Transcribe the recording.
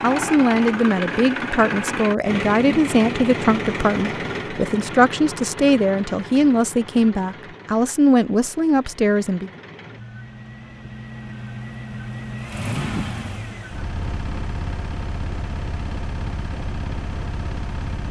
Allison landed them at a big department store and guided his aunt to the trunk department, with instructions to stay there until he and Leslie came back. Allison went whistling upstairs and